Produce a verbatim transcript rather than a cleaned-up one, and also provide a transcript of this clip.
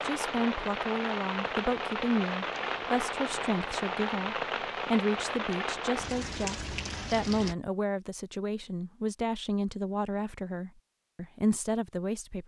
She swam pluckily along, the boat keeping near, lest her strength should give out, and reached the beach just as Jack, that moment aware of the situation, was dashing into the water after her, instead of the waste paper